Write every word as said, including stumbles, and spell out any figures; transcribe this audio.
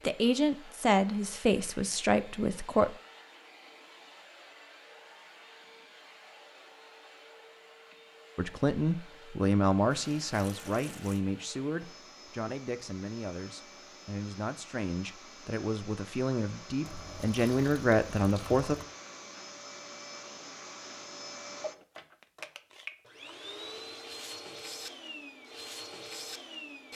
The agent said his face was striped with corpse. George Clinton, William L. Marcy, Silas Wright, William H. Seward, John A. Dix, and many others, and it is not strange that it was with a feeling of deep and genuine regret that on the fourth of